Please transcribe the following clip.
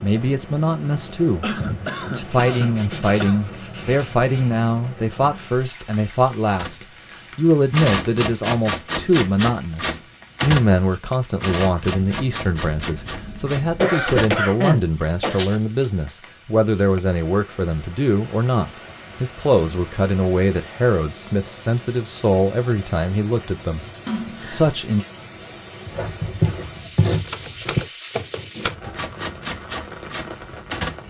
Maybe it's monotonous too. It's fighting and fighting. They are fighting now. They fought first and they fought last. You will admit that it is almost too monotonous. New men were constantly wanted in the eastern branches, so they had to be put into the London branch to learn the business, whether there was any work for them to do or not. His clothes were cut in a way that harrowed Smith's sensitive soul every time he looked at them.